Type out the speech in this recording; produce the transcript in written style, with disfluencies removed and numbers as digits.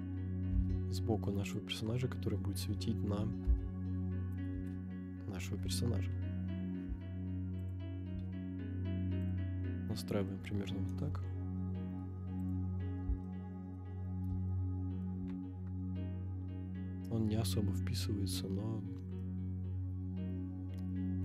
сбоку нашего персонажа, который будет светить на нашего персонажа. Настраиваем примерно вот так. Он не особо вписывается, но